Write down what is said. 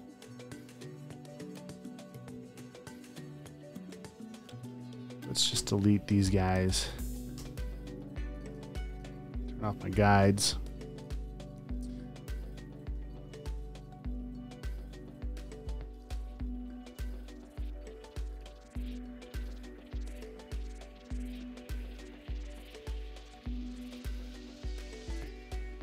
Let's just delete these guys. Turn off my guides.